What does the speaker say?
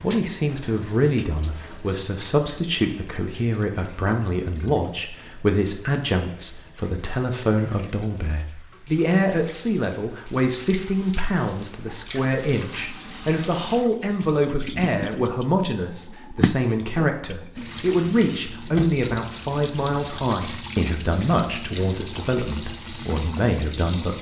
What he seems to have really done was to substitute the coherer of Brownlee and Lodge with its adjuncts for the telephone of Dolbear. The air at sea level weighs 15 pounds to the square inch, and if the whole envelope of air were homogeneous, the same in character, it would reach only about 5 miles high. He may have done much towards its development, or he may have done but